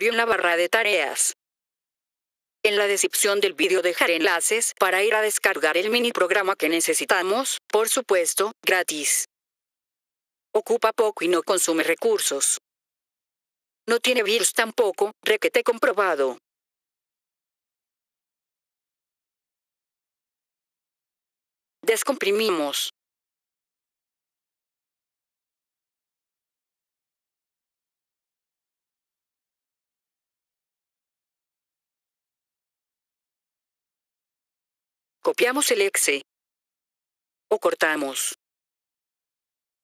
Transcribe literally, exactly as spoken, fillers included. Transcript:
en la barra de tareas. En la descripción del vídeo dejaré enlaces para ir a descargar el mini programa que necesitamos, por supuesto, gratis. Ocupa poco y no consume recursos. No tiene virus tampoco, requete comprobado. Descomprimimos. Copiamos el exe. O cortamos.